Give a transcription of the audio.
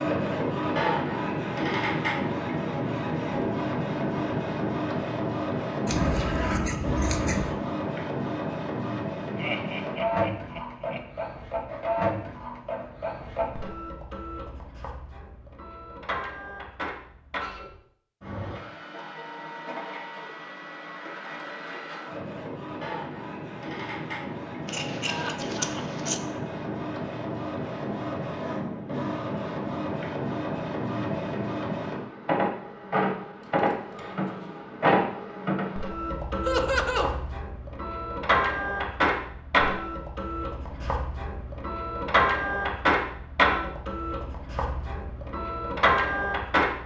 (no speech)